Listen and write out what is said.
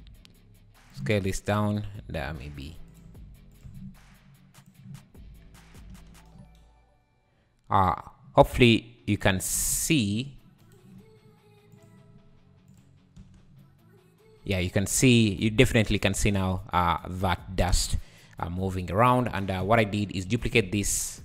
scale this down, that maybe. Hopefully you can see. Yeah, you can see, you definitely can see now that dust moving around. And what I did is duplicate this